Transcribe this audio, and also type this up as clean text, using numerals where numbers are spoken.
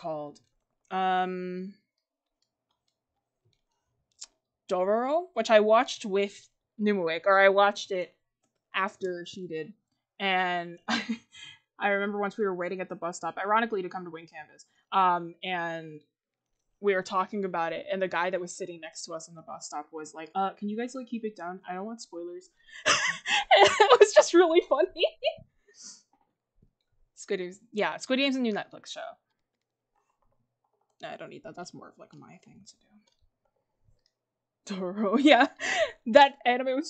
called? Dororo, which I watched with Numuik, or I watched it after she did. And I remember once we were waiting at the bus stop, ironically to come to Wing Canvas, and we were talking about it, and the guy that was sitting next to us on the bus stop was like, can you guys, like, keep it down? I don't want spoilers. And it was just really funny. Squid Games, yeah, Squid Game's a new Netflix show. No, I don't need that. That's more of, like, my thing to do. Dororo, yeah. That anime was